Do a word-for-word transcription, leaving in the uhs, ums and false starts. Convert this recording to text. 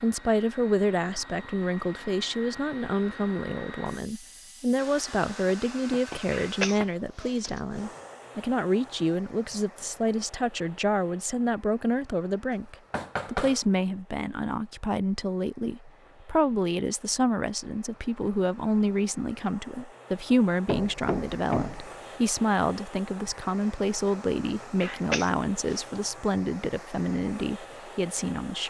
In spite of her withered aspect and wrinkled face, she was not an uncomely old woman, and there was about her a dignity of carriage and manner that pleased Alan. "I cannot reach you, and it looks as if the slightest touch or jar would send that broken earth over the brink." The place may have been unoccupied until lately. Probably it is the summer residence of people who have only recently come to it, of humor being strongly developed. He smiled to think of this commonplace old lady making allowances for the splendid bit of femininity he had seen on the shore.